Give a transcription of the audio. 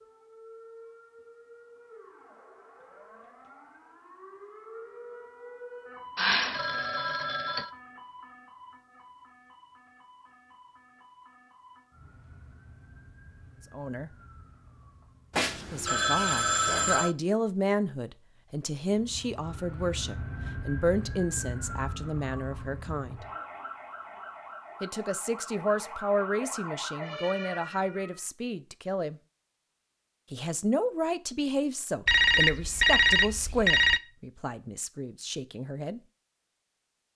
Its owner was her God, her ideal of manhood, and to him she offered worship and burnt incense after the manner of her kind. It took a 60-horsepower racing machine going at a high rate of speed to kill him. "He has no right to behave so in a respectable square," replied Miss Greaves, shaking her head.